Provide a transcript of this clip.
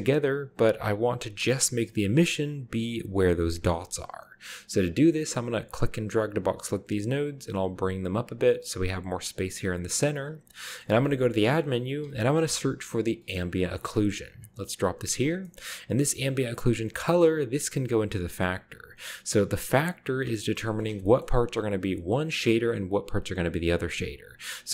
together, but I want to just make the emission be where those dots are. So to do this, I'm going to click and drag to box select these nodes, and I'll bring them up a bit so we have more space here in the center. And I'm going to go to the add menu, and I'm going to search for the ambient occlusion. Let's drop this here. And this ambient occlusion color, this can go into the factor. So the factor is determining what parts are going to be one shader and what parts are going to be the other shader. So